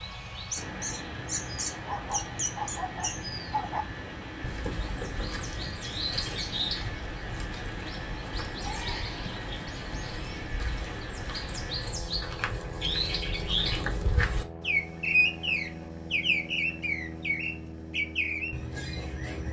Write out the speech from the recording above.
(no speech)